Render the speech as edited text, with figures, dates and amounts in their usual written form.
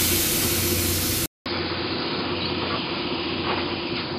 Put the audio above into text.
(no speech)